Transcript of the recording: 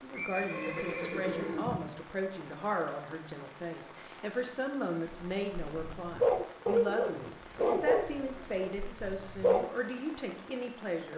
regarded with the expression almost approaching to horror on her gentle face, and for some moments made no reply. "You love me. Has that feeling faded so soon, or do you take any pleasure